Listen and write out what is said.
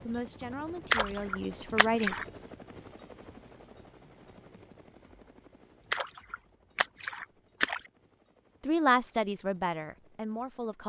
The most general material used for writing. Three last studies were better and more full of